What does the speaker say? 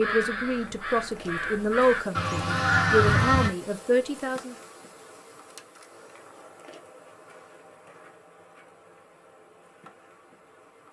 It was agreed to prosecute in the Low Country with an army of 30,000.